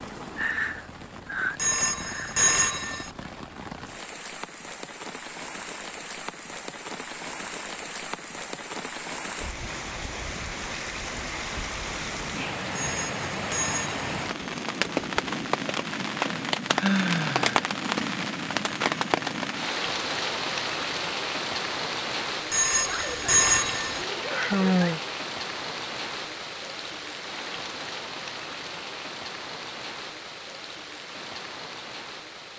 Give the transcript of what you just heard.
(no speech)